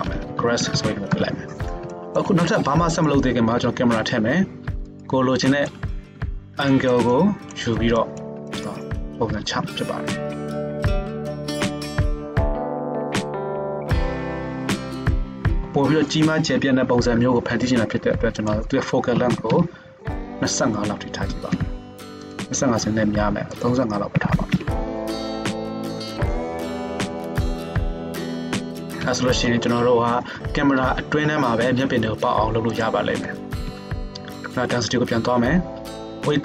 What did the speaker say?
မယ် grassဆိုပြီးပြလိုက်မယ်အခုနောက်ထပ်ဘာမှဆက်မလုပ်သေးခင်မှာကျွန်တော်ကင်မရာထည့်မယ်ကိုလိုချင်တဲ့ angle ကိုယူပြီးတော့ပုံစံချဖြစ်ပါတယ်ပို့ပြီးတော့ကြီးမားကျယ်ပြန့်တဲ့ပုံစံမျိုးကိုဖန်တီးချင်တာဖြစ်တဲ့အတွက်ကျွန်တော်သူ့ focal length ကို25လောက်ထိထားကြည့်ပါ25စင်နဲ့များမယ်35လောက်ပဲထားပါအဲဆိုလို့ရှိရင်ကျွန်တော်တို့ကကင်မရာအတွင်းထဲမှာပဲမျက်ပြင်တွေကိုပေါက်အောင်လုပ်လို့ရပါလိမ့်မယ်ခဏ density ကိုပြန်သွားမယ်